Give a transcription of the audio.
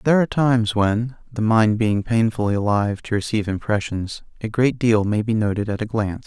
There are times when, the mind being painfully alive to receive impressions, a great deal may be noted at a glance.